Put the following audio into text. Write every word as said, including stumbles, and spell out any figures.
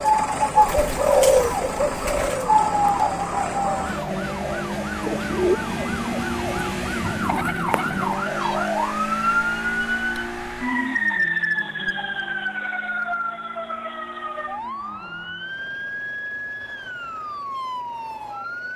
(no speech)